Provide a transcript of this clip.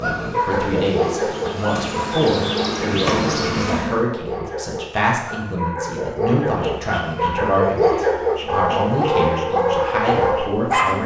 For 3 days, once before, we were overtaken by hurricanes of such vast inclemency that no thought of traveling entered our minds. Our only care was to hide our poor